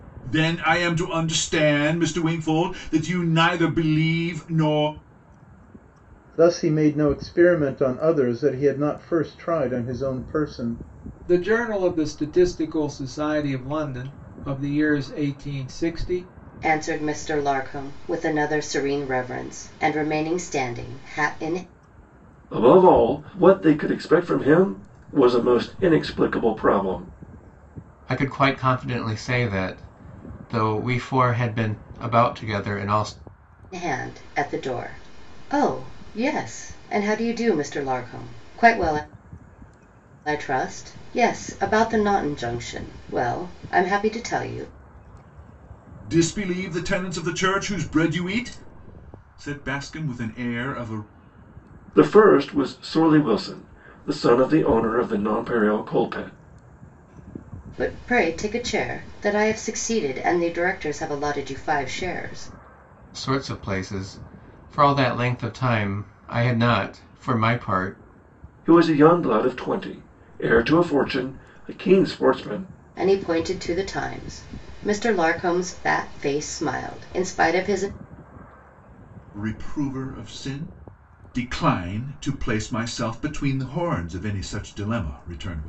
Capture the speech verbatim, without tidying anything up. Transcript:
Then I am to understand, Mister Wingfold, that you neither believe nor... Thus he made no experiment on others that he had not first tried on his own person. The Journal of the Statistical Society of London of the years eighteen sixty, answered Mister Larcom with another serene reverence, and remaining standing, hat in... Above all, what they could expect from him was a most inexplicable problem. I could quite confidently say that, though we four had been about together in all... hand at the door. Oh, yes. And how do you do, Mister Larcom? Quite well, I trust. Yes, about the Naughton Junction. Well, I'm happy to tell you. Disbelieve the tenets of the church whose bread you eat? Said Bascom with an air of a... The first was Sorley Wilson, the son of the owner of the Nonpareil coal pit. But pray take a chair, that I have succeeded and the directors have allotted you five shares. Sorts of places. For all that length of time, I had not, for my part. He was a young lad of twenty, heir to a fortune, a keen sportsman. And he pointed to the Times. Mister Larcom's fat face smiled, in spite of his... reprover of sin? Decline to place myself between the horns of any such dilemma, returned